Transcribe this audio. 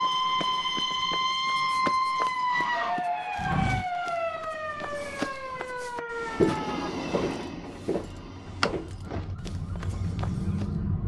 (no speech)